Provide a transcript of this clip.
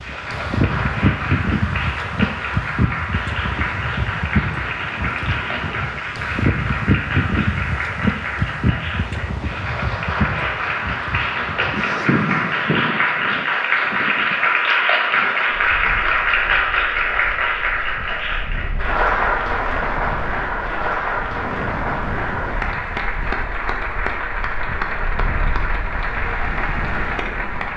(no speech)